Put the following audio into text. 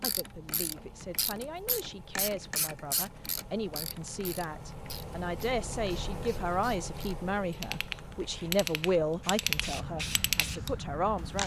I don't believe it, said Fanny. I know she cares for my brother. Anyone can see that. And I dare say she'd give her eyes if he'd marry her, which he never will, I can tell her. As to put her arms round